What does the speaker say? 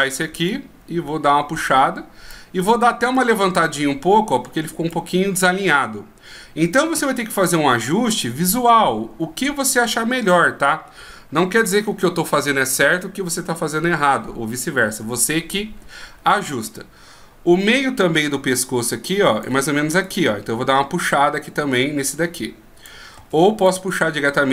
esse aqui e vou dar uma puxada. E vou dar até uma levantadinha um pouco, ó, porque ele ficou um pouquinho desalinhado. Então você vai ter que fazer um ajuste visual, o que você achar melhor, tá? Não quer dizer que o que eu estou fazendo é certo, o que você está fazendo é errado, ou vice-versa. Você que ajusta. O meio também do pescoço aqui, ó, é mais ou menos aqui, ó. Então eu vou dar uma puxada aqui também nesse daqui. Ou posso puxar diretamente